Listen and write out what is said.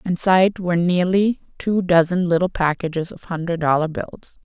Inside were nearly 24 little packages of $100 bills.